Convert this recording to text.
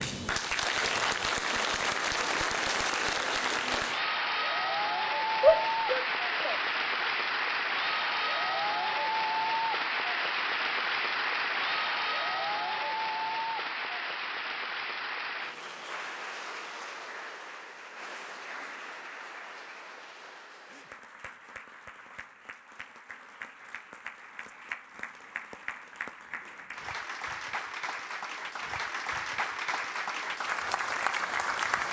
(no speech)